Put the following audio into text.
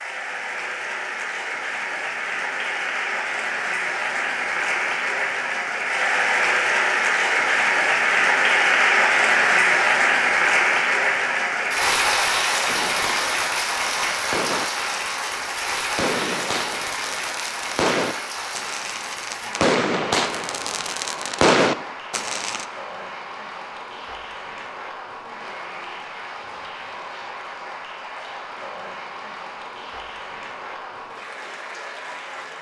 (no speech)